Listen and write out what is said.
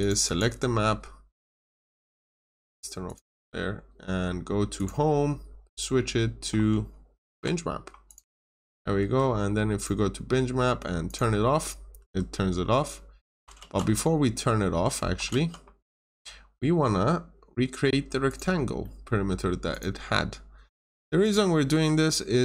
is select the map, let's turn off there, and go to home, switch it to binge map. There we go. And then if we go to binge map and turn it off, it turns it off. But before we turn it off, actually, we wanna recreate the rectangle perimeter that it had. The reason we're doing this is